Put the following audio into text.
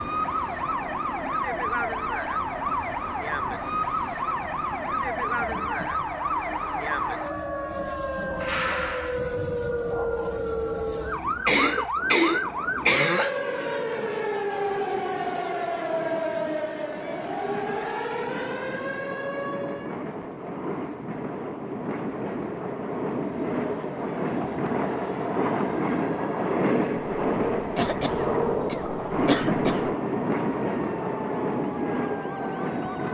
A bit louder than that. It's the ambers. A bit louder than that. It's the ambers.